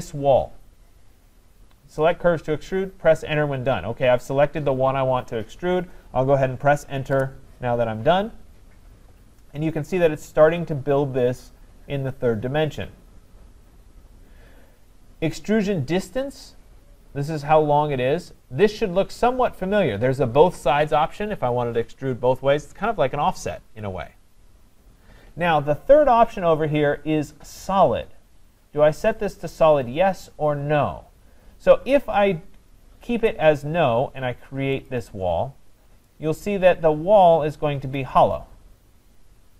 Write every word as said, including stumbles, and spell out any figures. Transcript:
this wall. Select curves to extrude, press enter when done. Okay, I've selected the one I want to extrude. I'll go ahead and press enter now that I'm done. And you can see that it's starting to build this in the third dimension. Extrusion distance, this is how long it is. This should look somewhat familiar. There's a both sides option if I wanted to extrude both ways. It's kind of like an offset in a way. Now, the third option over here is solid. Do I set this to solid yes or no? So if I keep it as no and I create this wall, you'll see that the wall is going to be hollow.